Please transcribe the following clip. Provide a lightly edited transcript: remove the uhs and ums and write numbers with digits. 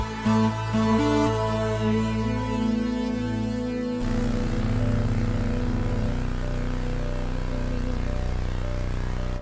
(no speech)